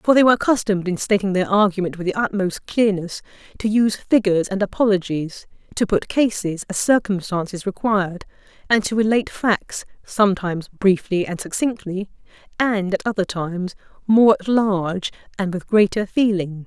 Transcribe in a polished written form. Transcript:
for they were accustomed in stating their argument with the utmost clearness to use figures and apologies, to put cases as circumstances required, and to relate facts, sometimes briefly and succinctly, and at other times more at large and with greater feeling.